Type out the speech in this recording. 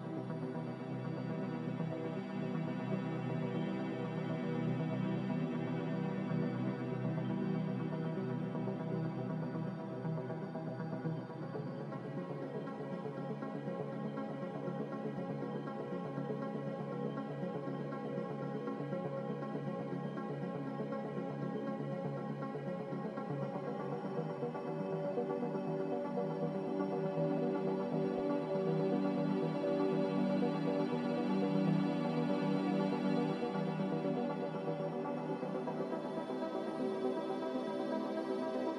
(no speech)